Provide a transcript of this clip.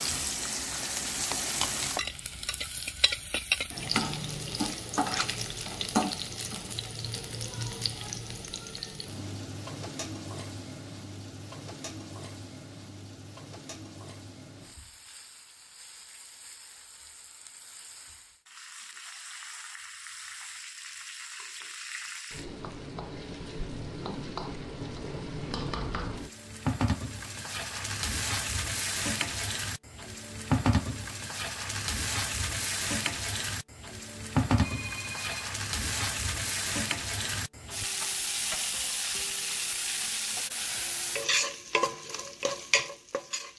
(no speech)